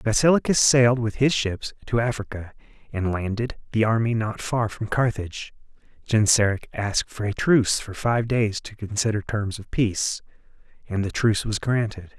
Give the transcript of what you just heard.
Basilicus sailed with his ships to Africa and landed the army not far from Carthage. Genseric asked for a truce for 5 days to consider terms of peace, and the truce was granted.